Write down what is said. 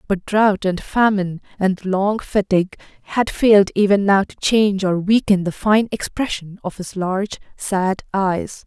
But drought and famine and long fatigue had failed even now to change or weaken the fine expression of his large, sad eyes.